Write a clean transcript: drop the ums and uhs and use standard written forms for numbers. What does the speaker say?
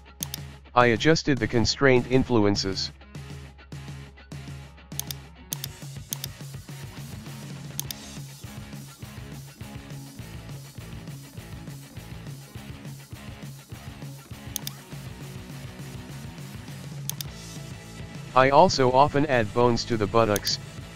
I adjusted the constraint influences. I also often add bones to the buttocks,